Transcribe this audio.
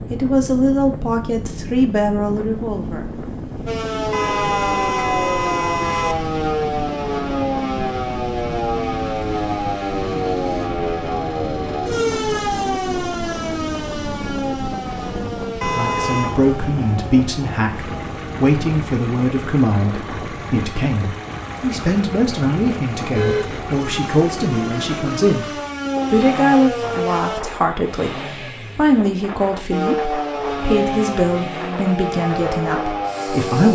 It was a little pocket three-barrel revolver. Like some broken and beaten hack, waiting for the word of command, it came. "We spend most of our evening together, or she calls to me when she comes in." Budegайлov laughed heartily. Finally he called Philippe, paid his bill, and began getting up. "If I